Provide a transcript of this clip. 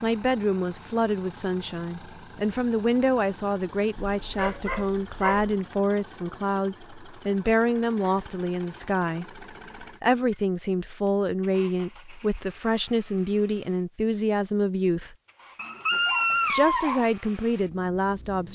My bedroom was flooded with sunshine, and from the window I saw the great white Shasta cone clad in forests and clouds and bearing them loftily in the sky. Everything seemed full and radiant, with the freshness and beauty and enthusiasm of youth. Just as I had completed my last observation,